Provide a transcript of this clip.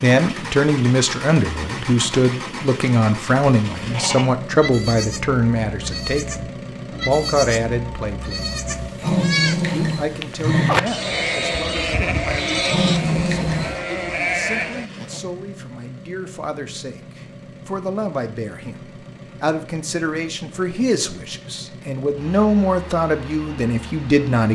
Then, turning to Mr. Underwood, who stood looking on frowningly, somewhat troubled by the turn matters had taken, Walcott added playfully, "I can tell you that, as simply and solely for my dear father's sake, for the love I bear him, out of consideration for his wishes, and with no more thought of you than if you did not